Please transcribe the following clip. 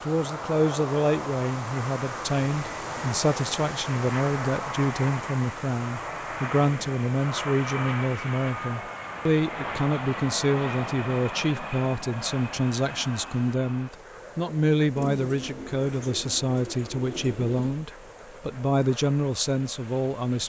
Towards the close of the late reign he had obtained, in satisfaction of an old debt due to him from the Crown, the grant of an immense region in North America. Surely it cannot be concealed that he bore a chief part in some transactions condemned, not merely by the rigid code of the society to which he belonged, but by the general sense of all honest men.